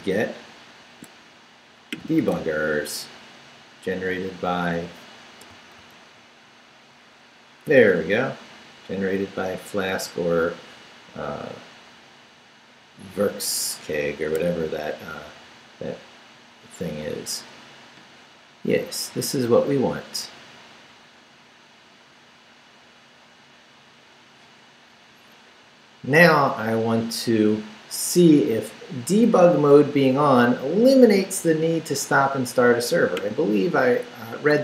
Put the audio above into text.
get debuggers generated by, there we go, generated by Flask or Verkskeg or whatever that that thing is. Yes, this is what we want. Now I want to see if debug mode being on eliminates the need to stop and start a server. I believe I read